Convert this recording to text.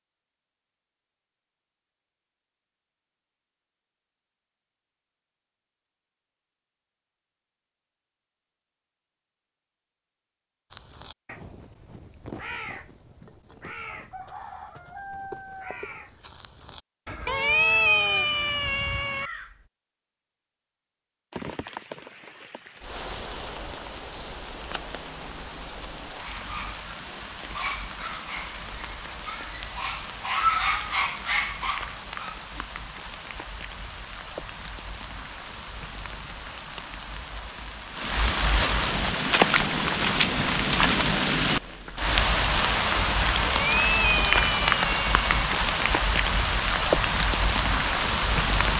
(no speech)